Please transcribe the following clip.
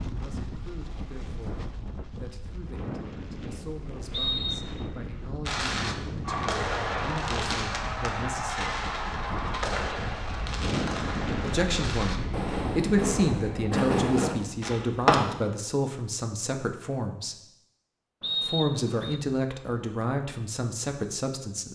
must prove, therefore, that through the intellect the soul knows bodies by acknowledging the universal or necessary. Objection 1. It would seem that the intelligible species are derived by the soul from some separate forms. Forms of our intellect are derived from some separate substances.